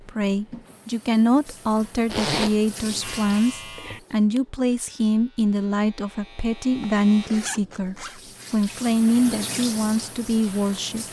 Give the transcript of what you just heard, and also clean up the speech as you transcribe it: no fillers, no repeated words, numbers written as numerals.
Pray. You cannot alter the Creator's plans, and you place Him in the light of a petty vanity seeker when claiming that He wants to be worshipped.